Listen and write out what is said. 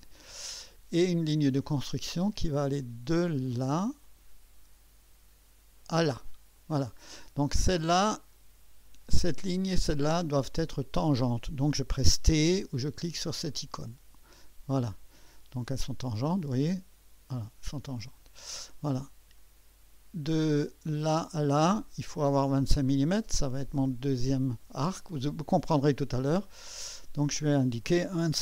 et une ligne de construction qui va aller de là à là. Voilà. Donc celle-là, cette ligne et celle-là doivent être tangentes. Donc je presse T ou je clique sur cette icône. Voilà. Donc elles sont tangentes, vous voyez. Voilà, elles sont tangentes. Voilà. De là à là, il faut avoir 25 mm. Ça va être mon deuxième arc. Vous comprendrez tout à l'heure. Donc je vais indiquer 25